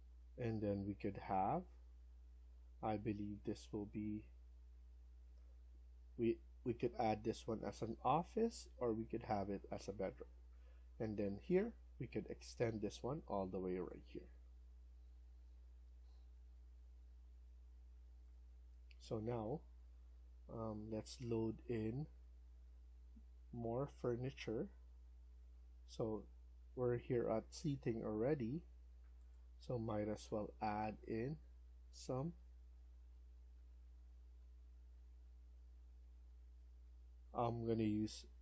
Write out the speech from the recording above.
And then we could have, I believe this will be, we could add this one as an office, or we could have it as a bedroom. And then here we could extend this one all the way right here. So now let's load in more furniture. So we're here at seating already, so might as well add in some I'm gonna use